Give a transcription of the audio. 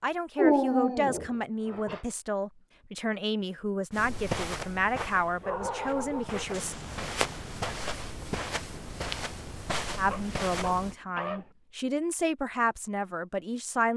I don't care if Hugo does come at me with a pistol, returned Amy, who was not gifted with dramatic power, but was chosen because she was have him for a long time. She didn't say perhaps never, but each silent